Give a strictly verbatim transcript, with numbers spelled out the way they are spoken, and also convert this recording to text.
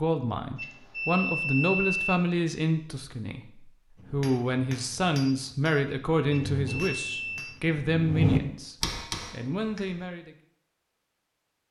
gold mine, one of the noblest families in Tuscany, who, when his sons married according to his wish, gave them minions, and when they married again,